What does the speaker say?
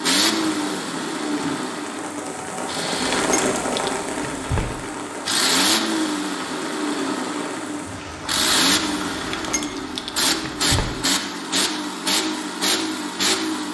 (no speech)